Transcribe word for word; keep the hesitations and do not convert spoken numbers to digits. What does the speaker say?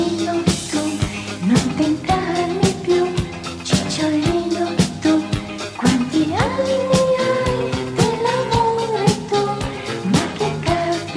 (no speech)